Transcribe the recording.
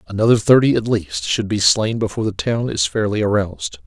Another 30 at least should be slain before the town is fairly aroused.